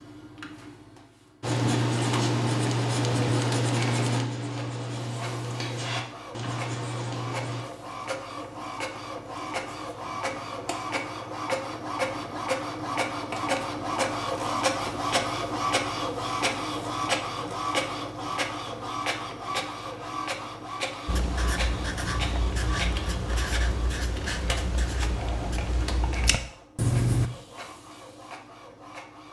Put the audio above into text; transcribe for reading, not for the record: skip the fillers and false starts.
(no speech)